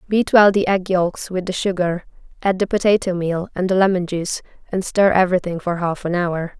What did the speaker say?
Beat well the egg yolks with the sugar, add the potato meal and the lemon juice, and stir everything for half an hour.